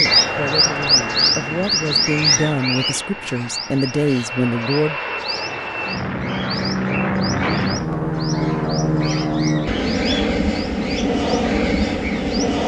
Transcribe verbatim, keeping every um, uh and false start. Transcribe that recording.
of what was being done with the scriptures in the days when the Lord